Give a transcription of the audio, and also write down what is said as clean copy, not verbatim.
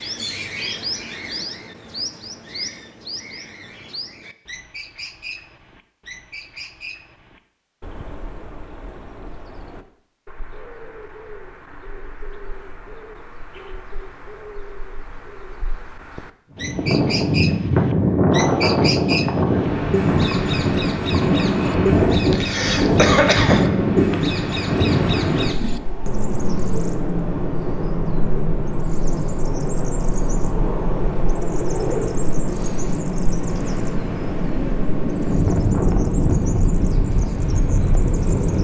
(no speech)